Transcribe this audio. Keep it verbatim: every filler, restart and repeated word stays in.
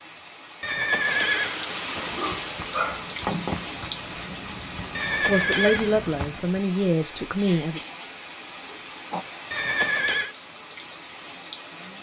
was that Lady Ludlow for many years took me as